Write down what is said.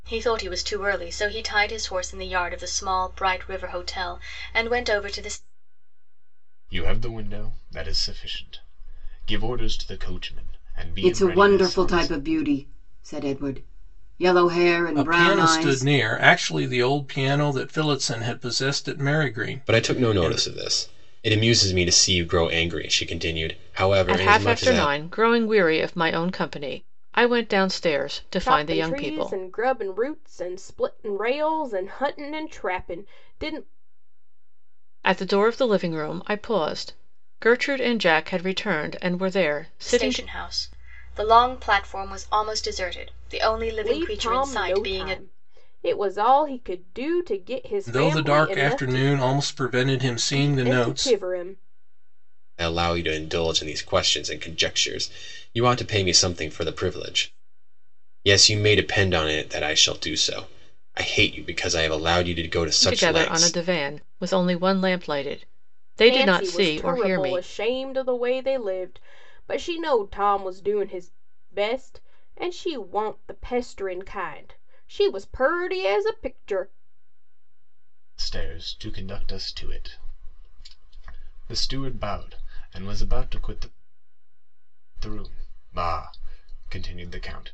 He thought it was too early, so he tied his horse in the yard of the small, bright river hotel and went over to the... You have the window. That is sufficient. Give orders to the coachman and be... It's a wonderful type of beauty, said Edward. Yellow hair and brown eyes. A piano stood near, actually the old piano that Phillotson had possessed at Marygreen. But I took no notice of this. It amuses me to see you grow angry, she continued. However, at 9:30, growing weary of my own company, I went downstairs to find the young people. And grubbing roots and splitting rails and hunting and trapping. At the door of the living room, I paused. Gertrude and Jack had returned and were there, sitting... Station house. The long platform was almost deserted, the only living creature in sight being a... It was all he could do to get his family... Though the dark afternoon almost prevented him seeing the notes... I allow you to indulge in these questions and conjectures. You ought to pay me something for the privilege. Yes, you may depend on it that I shall do so. I hate you because I have allowed you to go to such lengths. Together on a divan, with only one lamp lighted. They did not see or hear me. Ashamed of the way they lived, but she knowed Tom was doing his best, and she wa'n't the pestering kind. She was purty as a picture. Stairs to conduct us to it. The steward bowed, and was about to quit the room. "Bah," continued the Count.